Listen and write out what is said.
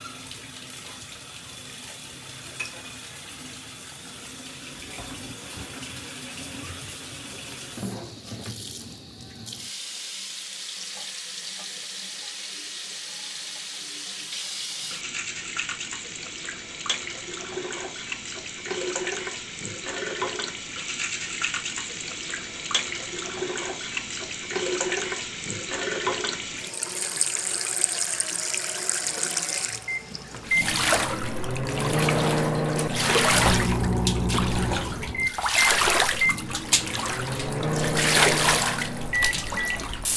(no speech)